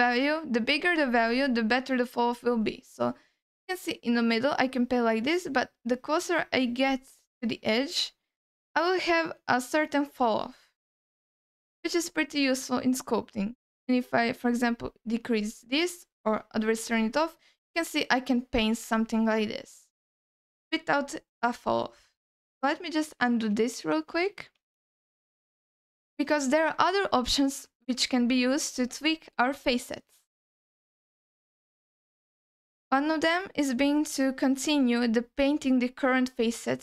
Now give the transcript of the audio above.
value, the bigger the value, the better the fall-off will be. So you can see in the middle, I can pay like this, but the closer I get to the edge, I will have a certain fall-off, which is pretty useful in sculpting. And if I, for example, decrease this or otherwise turn it off, you can see I can paint something like this without a fall-off. Let me just undo this real quick, because there are other options which can be used to tweak our facets. One of them is being to continue painting the current facet